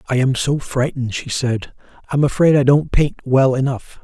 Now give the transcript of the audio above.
"I am so frightened," she said. "I'm afraid I don't paint well enough."